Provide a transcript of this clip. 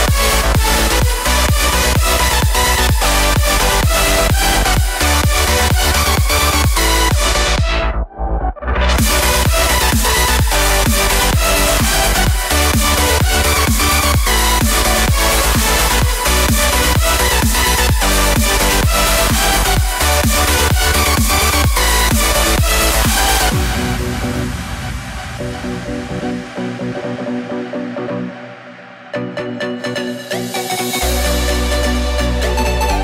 (no speech)